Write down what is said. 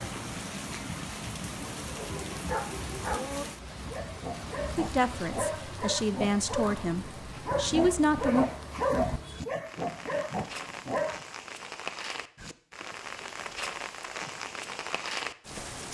Deference as she advanced toward him. She was not the one.